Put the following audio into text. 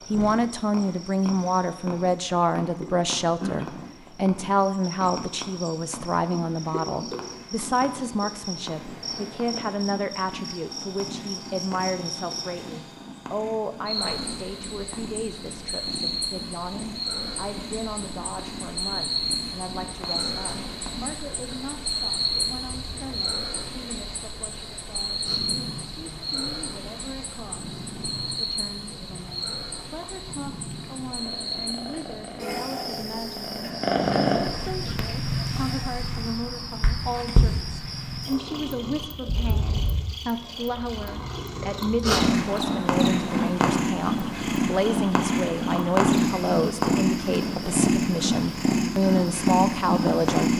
He wanted Tonyu to bring him water from the red jar into the brush shelter and tell him how the Chivo was thriving on the bottle. Besides his marksmanship, the kid had another attribute for which he admired himself greatly. "Oh, I might stay 2 or 3 days this trip," said the kid, yawning. "I've been on the dodge for a month, and I'd like to rest up." Margaret was not shocked, but went on steadily, even if the portrait of God would speak to me whatever it cost, returned the little man. Let her talk alone, and whither the relative imagined. So short, counterpart of a motor car, all jerks, and she was a wisp of hand, a flower. At midnight, the horseman rode into the ranger's camp, blazing his way by noisy hellos to indicate a Pacific mission. Moon in a small cow village on